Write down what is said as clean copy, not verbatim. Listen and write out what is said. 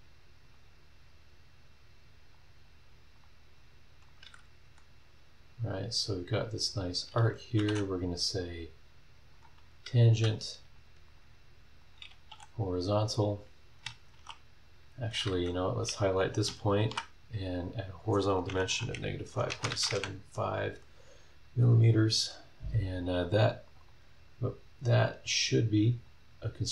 Right, so we've got this nice arc here. We're going to say tangent horizontal. Actually, you know what, let's highlight this point and add a horizontal dimension of -5.75 millimeters, and that should be a